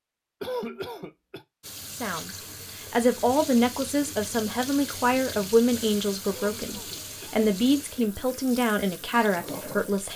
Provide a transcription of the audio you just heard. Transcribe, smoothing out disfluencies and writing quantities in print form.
sounds, as if all the necklaces of some heavenly choir of women angels were broken, and the beads came pelting down in a cataract of hurtless